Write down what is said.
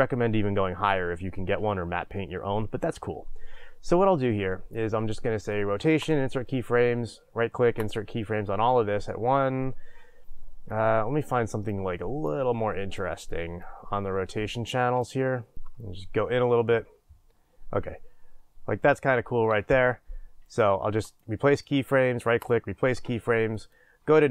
recommend even going higher if you can get one, or matte paint your own, but that's cool. So what I'll do here is I'm just going to say rotation, insert keyframes, right click, insert keyframes on all of this at 1. Let me find something like a little more interesting on the rotation channels here. I'll just go in a little bit. Okay, like that's kind of cool right there. So I'll just replace keyframes, right click, replace keyframes, go to